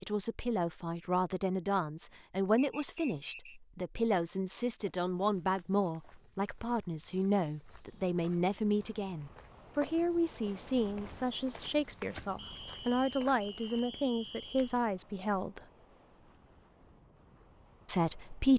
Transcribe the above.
It was a pillow fight rather than a dance, and when it was finished, the pillows insisted on one bag more, like partners who know that they may never meet again. For here we see scenes such as Shakespeare saw, and our delight is in the things that his eyes beheld. Said Peter.